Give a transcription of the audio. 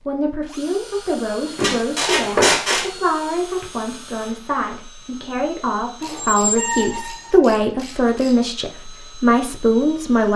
When the perfume of the rose rose to them, the flower is at once thrown aside and carried off by foul refuse, the way of further mischief. My spoons, my